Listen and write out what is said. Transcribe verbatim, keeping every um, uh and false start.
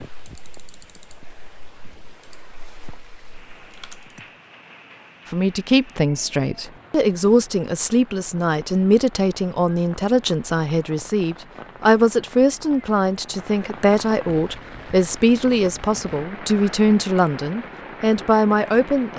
for me to keep things straight. After exhausting a sleepless night and meditating on the intelligence I had received, I was at first inclined to think that I ought, as speedily as possible, to return to London, and by my open